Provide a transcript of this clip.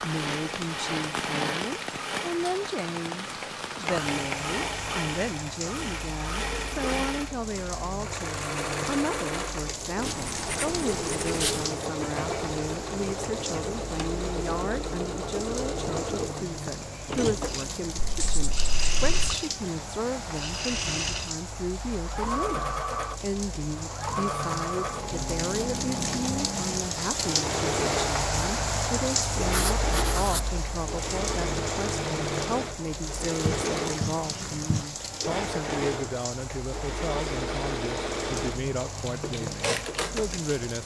Milk and cheese, and then Jane, then Mary, and then Jane again, so on until they are all children. A mother, for example, going into the village on a summer afternoon, leaves her children playing in the yard under the general charge of Susan, who is at work in the kitchen, whence she can observe them from time to time through the open window. Indeed, besides the bearing of these views on the happiness of the children, it is not at all improbable that the question of health may be seriously involved in them. Tom sent the aged down until the hotels and cottages would be made up quite plainly. It was in readiness